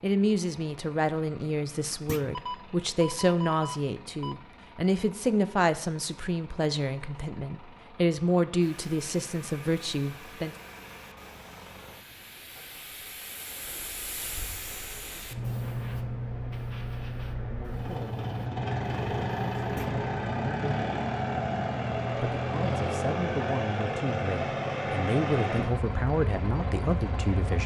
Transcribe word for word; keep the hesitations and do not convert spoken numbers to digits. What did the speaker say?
It amuses me to rattle in ears this word, which they so nauseate to, and if it signifies some supreme pleasure and contentment, it is more due to the assistance of virtue than But the odds of seven to one were too great, and they would have been overpowered had not the other two divisions